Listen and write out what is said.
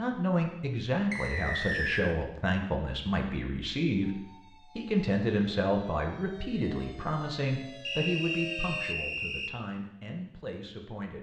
Not knowing exactly how such a show of thankfulness might be received, he contented himself by repeatedly promising that he would be punctual to the time and place appointed.